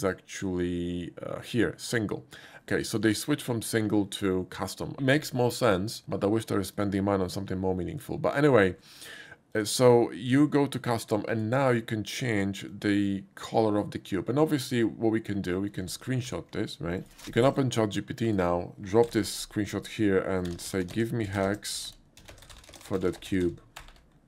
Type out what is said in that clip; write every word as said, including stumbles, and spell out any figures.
actually uh, here, single. Okay, so they switch from single to custom. Makes more sense, but I wish they were spending money on something more meaningful. But anyway, so you go to custom and now you can change the color of the cube. And obviously what we can do, we can screenshot this, right? You can open ChatGPT now, drop this screenshot here and say, give me hex for that cube.